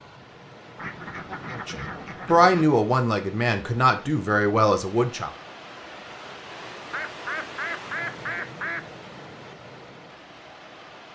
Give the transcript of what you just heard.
For I knew a one-legged man could not do very well as a woodchopper.